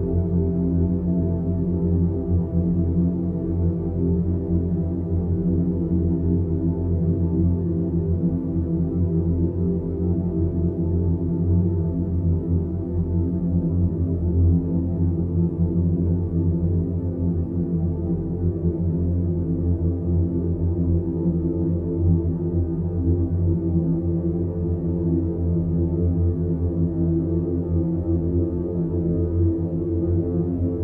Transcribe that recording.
(no speech)